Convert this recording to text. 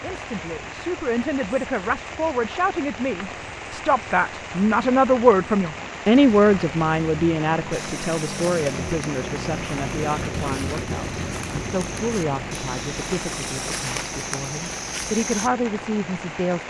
Instantly, Superintendent Whitaker rushed forward, shouting at me, "Stop that! Not another word from you!" Any words of mine would be inadequate to tell the story of the prisoner's reception at the Occoquan workhouse. So fully occupied with the difficulty of the task before him that he could hardly receive Mrs. Dale's